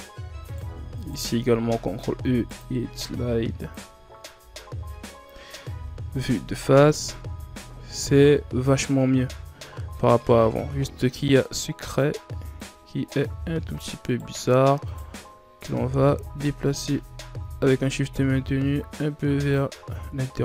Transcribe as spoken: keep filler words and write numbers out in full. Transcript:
Ici également, contrôle E et slide. Vue de face, c'est vachement mieux par rapport à avant. Juste qu'il y a secret qui est un tout petit peu bizarre, que l'on va déplacer avec un shift maintenu un peu vers l'intérieur.